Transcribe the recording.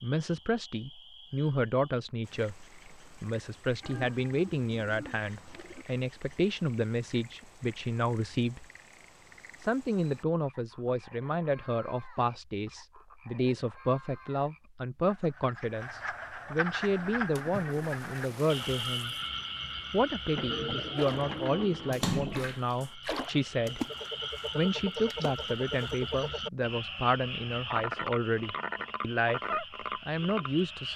Mrs. Presty knew her daughter's nature. Mrs. Presty had been waiting near at hand, in expectation of the message which she now received. Something in the tone of his voice reminded her of past days, the days of perfect love and perfect confidence, when she had been the one woman in the world to him. "What a pity you are not always like what you are now," she said. When she took back the written paper, there was pardon in her eyes already. "Life, I am not used to